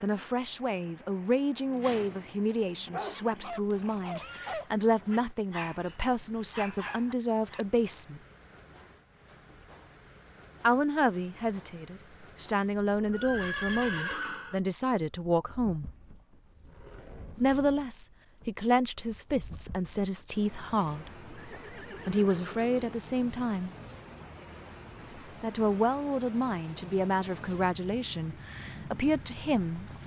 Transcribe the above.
Then a fresh wave, a raging wave of humiliation swept through his mind and left nothing there but a personal sense of undeserved abasement. Alvan Hervey hesitated, standing alone in the doorway for a moment, then decided to walk home. Nevertheless, he clenched his fists and set his teeth hard. And he was afraid at the same time. That to a well-ordered mind should be a matter of congratulation appeared to him